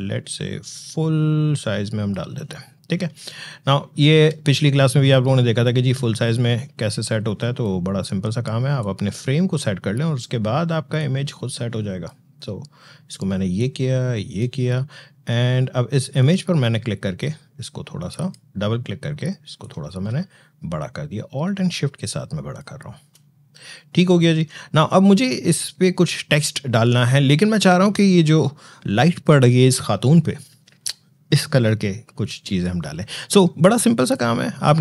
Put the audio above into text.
Let's say full size में हम डाल देते हैं, ठीक है ना। ये पिछली क्लास में भी आप लोगों ने देखा था कि जी फुल साइज़ में कैसे सेट होता है, तो बड़ा सिंपल सा काम है, आप अपने फ्रेम को सेट कर लें और उसके बाद आपका इमेज खुद सेट हो जाएगा। तो इसको मैंने ये किया एंड अब इस इमेज पर मैंने क्लिक करके इसको थोड़ा सा डबल क्लिक करके इसको थोड़ा सा मैंने बड़ा कर दिया, ऑल्ट एंड शिफ्ट के साथ मैं बड़ा कर रहा हूँ। ठीक हो गया जी ना। अब मुझे इस पे कुछ टेक्स्ट डालना है, लेकिन मैं चाह रहा हूँ कि ये जो लाइट पड़ रही है इस खातून पे, इस कलर के कुछ चीज़ें हम डालें। सो बड़ा सिंपल सा काम है, आप